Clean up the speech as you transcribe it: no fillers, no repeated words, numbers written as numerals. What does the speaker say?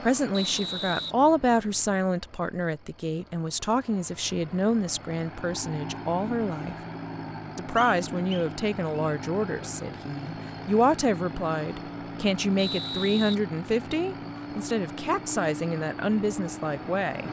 Presently she forgot all about her silent partner at the gate, and was talking as if she had known this grand personage all her life. "Surprised when you have taken a large order," said he. "You ought to have replied, 'Can't you make it 350?' instead of capsizing in that unbusinesslike way.